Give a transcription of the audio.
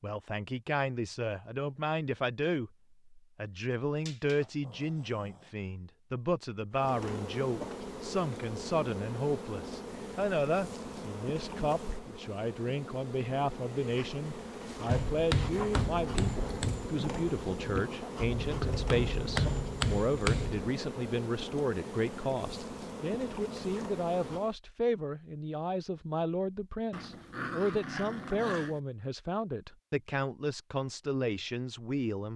Well, thank you kindly, sir. I don't mind if I do. A drivelling, dirty gin-joint fiend, the butt of the barroom joke, sunk and sodden and hopeless. I know that. In this cup, which I drink on behalf of the nation, I pledge you my people. It was a beautiful church, ancient and spacious. Moreover, it had recently been restored at great cost. Then it would seem that I have lost favor in the eyes of my lord the prince, or that some fairer woman has found it. The countless constellations wheel and